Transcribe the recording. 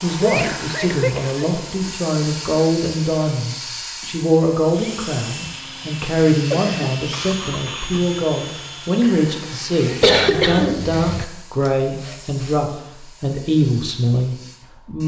His wife was sitting on a lofty throne of gold and diamonds. She wore a golden crown, and carried in one hand a sceptre of pure gold. When he reached the sea, he found it dark, grey, and rough, and evil smelling.